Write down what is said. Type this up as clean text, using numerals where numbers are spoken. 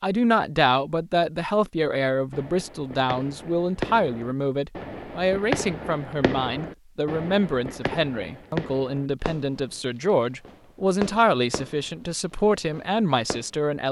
I do not doubt but that the healthier air of the Bristol Downs will entirely remove it, by erasing from her mind the remembrance of Henry. Uncle, independent of Sir George, was entirely sufficient to support him and my sister and